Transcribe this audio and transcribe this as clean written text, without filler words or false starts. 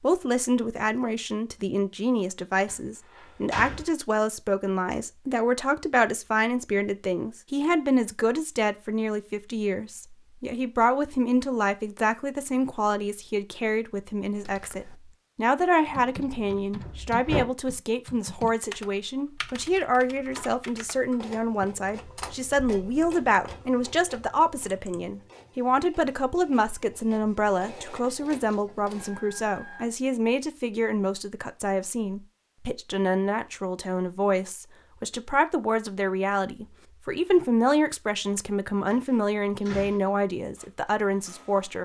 Both listened with admiration to the ingenious devices, and acted as well as spoken lies that were talked about as fine and spirited things. He had been as good as dead for nearly 50 years, yet he brought with him into life exactly the same qualities he had carried with him in his exit. Now that I had a companion, should I be able to escape from this horrid situation? When she had argued herself into certainty on one side, she suddenly wheeled about, and was just of the opposite opinion. He wanted but a couple of muskets and an umbrella to closely resemble Robinson Crusoe, as he is made to figure in most of the cuts I have seen, pitched in an unnatural tone of voice, which deprived the words of their reality, for even familiar expressions can become unfamiliar and convey no ideas if the utterance is forced or